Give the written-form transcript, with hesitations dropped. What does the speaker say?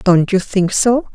Don't you think so?